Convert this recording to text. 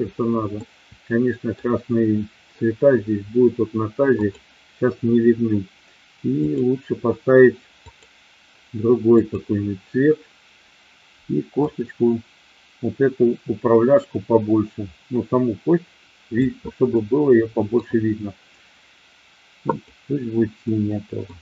что надо. Конечно, красные цвета здесь будут вот на тазе сейчас не видны. И лучше поставить другой какой-нибудь цвет. И косточку, вот эту управляшку побольше. Ну, саму кость, чтобы было ее побольше видно. Пусть будет синяя тоже.